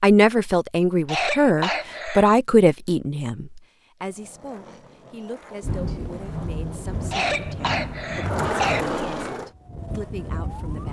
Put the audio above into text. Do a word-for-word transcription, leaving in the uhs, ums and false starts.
I never felt angry with her, but I could have eaten him. As he spoke, he looked as though he would have made some secret attempt, but was innocent, flipping out from the back.